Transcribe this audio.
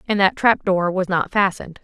and that trapdoor was not fastened.